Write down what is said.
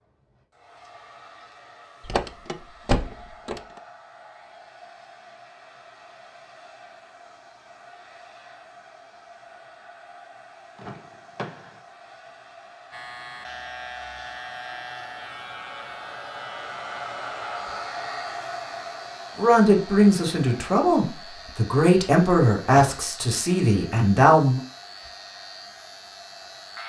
Grandad brings us into trouble. The great emperor asks to see thee, and thou